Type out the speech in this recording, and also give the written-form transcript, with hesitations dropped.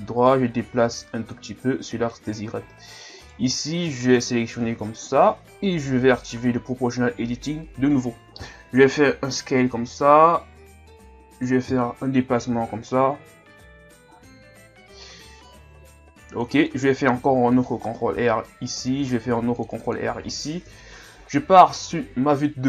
droit, je déplace un tout petit peu sur l'axe des Y. Ici, je vais sélectionner comme ça et je vais activer le Proportional Editing de nouveau. Je vais faire un scale comme ça. Je vais faire un déplacement comme ça. Ok, je vais faire encore un autre CTRL R ici. Je vais faire un autre CTRL R ici. Je pars sur ma vue de